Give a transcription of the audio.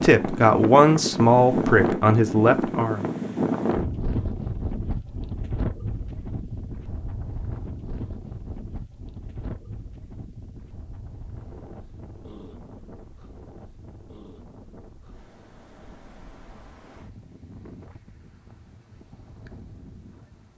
Tip got one small prick on his left arm.